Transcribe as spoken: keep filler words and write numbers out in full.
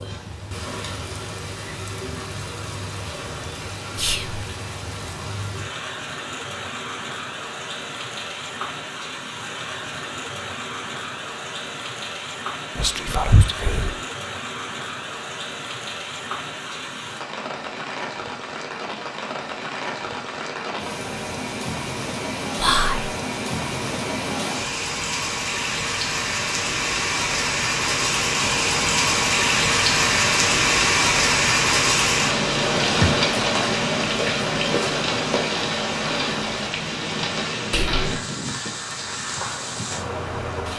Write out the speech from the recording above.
Mystery follows the food. Why?